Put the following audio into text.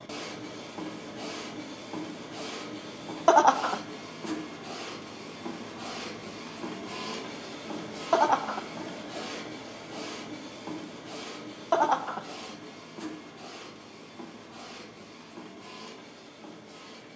(no speech)